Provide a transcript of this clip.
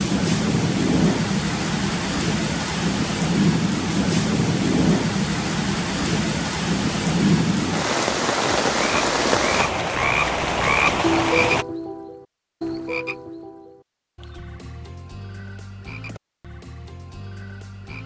(no speech)